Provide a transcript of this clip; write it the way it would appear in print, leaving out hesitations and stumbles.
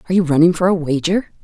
Are you running for a wager?